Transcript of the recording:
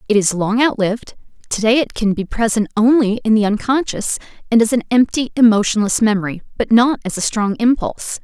It is long outlived. Today it can be present only in the unconscious and as an empty, emotionless memory, but not as a strong impulse.